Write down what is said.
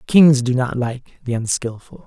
Kings do not like the unskillful.